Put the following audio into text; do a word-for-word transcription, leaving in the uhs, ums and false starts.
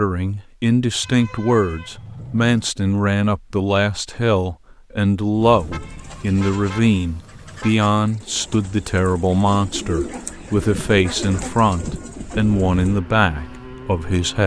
Uttering indistinct words, Manston ran up the last hill, and lo, in the ravine beyond stood the terrible monster, with a face in front and one in the back of his head.